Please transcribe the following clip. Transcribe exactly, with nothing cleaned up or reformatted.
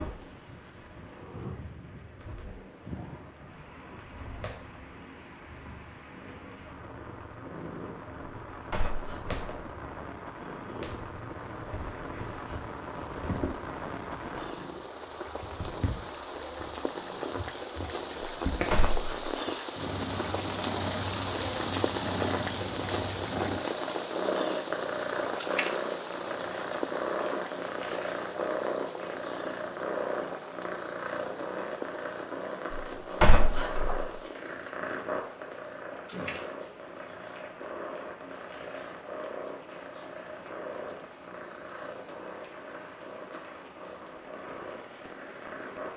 (no speech)